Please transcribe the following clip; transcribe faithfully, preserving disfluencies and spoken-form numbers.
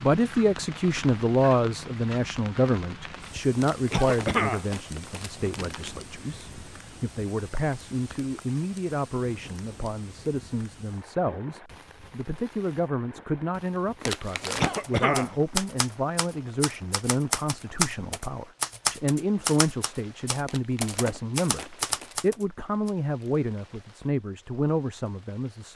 But if the execution of the laws of the national government should not require the intervention of the state legislatures, if they were to pass into immediate operation upon the citizens themselves, the particular governments could not interrupt their progress without an open and violent exertion of an unconstitutional power. An influential state should happen to be the aggressing member. It would commonly have weight enough with its neighbors to win over some of them as the